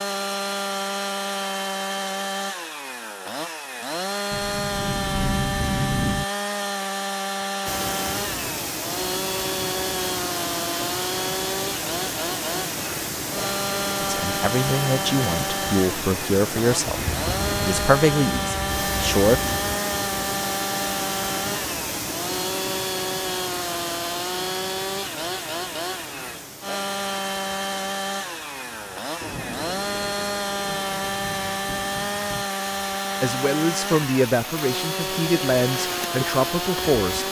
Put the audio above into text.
Everything that you want, you will procure for yourself. It is perfectly easy. Short. As well as from the evaporation of heated lands and tropical forests.